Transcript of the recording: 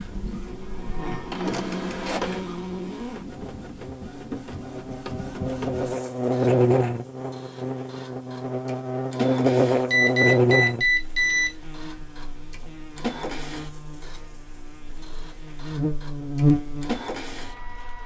(no speech)